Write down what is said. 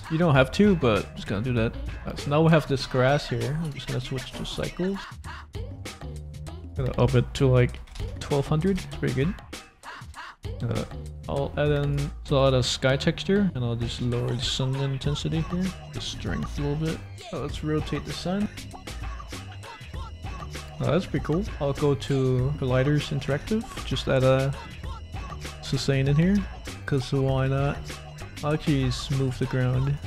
You don't have to, but I'm just gonna do that. So now we have this grass here. I'm just gonna switch to cycles. Gonna up it to like 1200. It's pretty good. I'll add a sky texture, and I'll just lower the sun intensity here, the strength a little bit. Let's rotate the sun. That's pretty cool. I'll go to Colliders Interactive, just add a sustain in here, because why not? I'll actually smooth the ground.